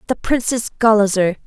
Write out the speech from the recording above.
The Princess Gulizar